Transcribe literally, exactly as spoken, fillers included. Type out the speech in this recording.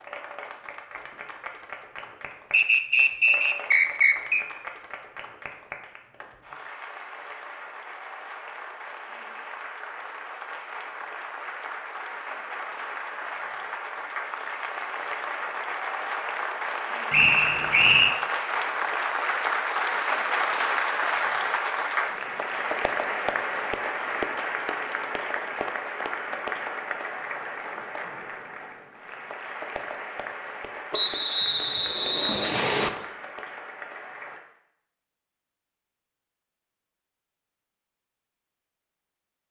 (no speech)